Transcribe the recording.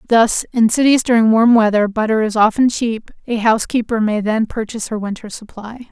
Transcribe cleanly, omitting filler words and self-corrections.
Thus, in cities during warm weather, butter is often cheap. A housekeeper may then purchase her winter supply.